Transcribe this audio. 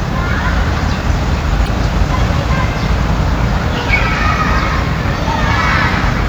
(no speech)